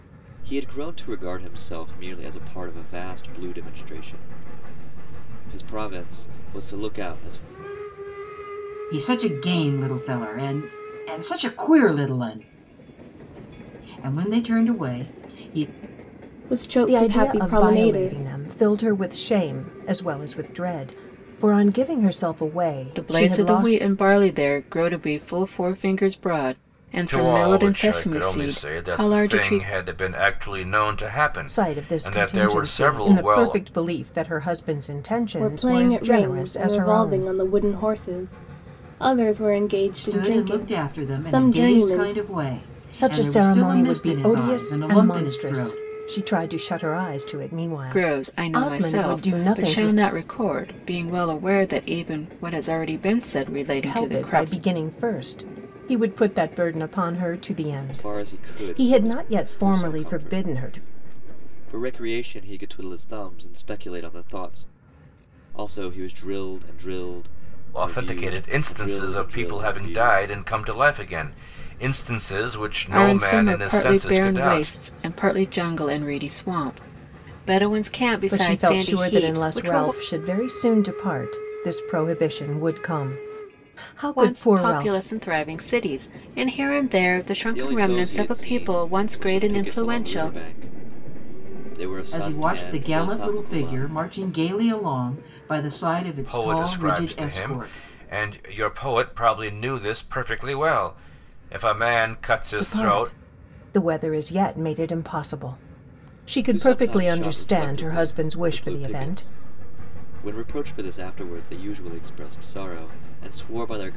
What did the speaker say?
He had grown to regard himself merely as a part of a vast blue demonstration. His province was to look out as... He's such a game little feller, and such a queer little one. And when they turned away, he was choked with happy promenaders. Them filled her with shame as well as with dread, for on giving herself away, the blades of the wheat and barley there grow to be full 4 fingers broad, and from millet and sesame seed, how large a tree had been actually known to happen, sight of this and that there were several in the perfect belief that her husband's intentions were as generous as her own. On the wooden horses. Others were engaged in drinking. Looked after them in a dazed kind of way. Such a ceremony would be odious and monstrous. She tried to shut her eyes to it meanwhile. Grows, I know myself, but shall not record, being well aware that even what has already been said relating to the crops... By beginning first, he would put that burden upon her to the end. As far as he could. He had not yet formally forbidden her to... For recreation, he could twiddle his thumbs and speculate on the thoughts. Also, he was drilled and drilled. Authenticated instances of people having died and come to life again. Instances which no man in his senses could doubt. Partly barren wastes and partly jungle and reedy swamp. Bedouins camp beside sandy heaps. But she felt sure that unless Ralph should very soon depart, this prohibition would come. How could poor Ralph... populous and thriving cities, and here and there the shrunken remnants of a people once great and influential. As he watched the gallant little figure marching gaily along by the side of its tall, rigid escort. And your poet probably knew this perfectly well. If a man cuts his throat... The weather as yet made it impossible. She could perfectly understand her husband's wish for the event. When reproached for this afterwards, they usually expressed sorrow, and swore by their